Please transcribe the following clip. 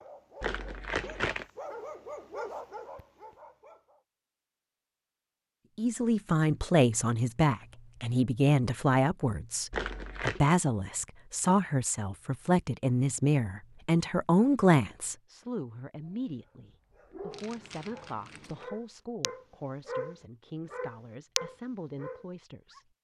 Easily find place on his back, and he began to fly upwards. The basilisk saw herself reflected in this mirror, and her own glance slew her immediately. Before 7 o'clock, the whole school, choristers and king's scholars, assembled in the cloisters.